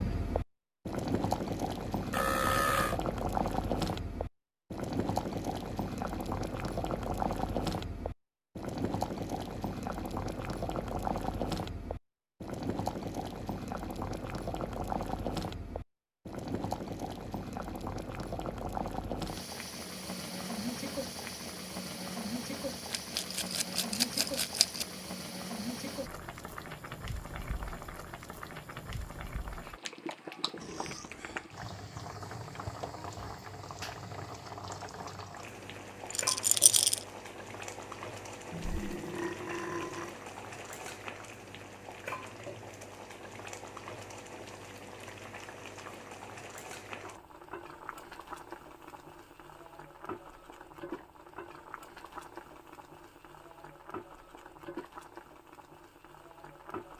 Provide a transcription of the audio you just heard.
(no speech)